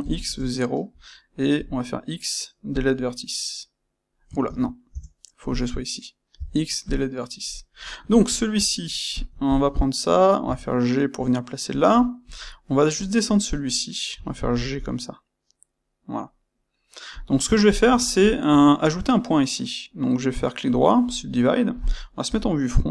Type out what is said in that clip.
x 0, et on va faire x délai de vertice. Oula, non, faut que je sois ici. X délai de vertice. Donc celui-ci, on va prendre ça, on va faire G pour venir placer là, on va juste descendre celui-ci, on va faire G comme ça. Voilà. Donc ce que je vais faire, c'est ajouter un point ici. Donc je vais faire clic droit, subdivide, on va se mettre en vue front,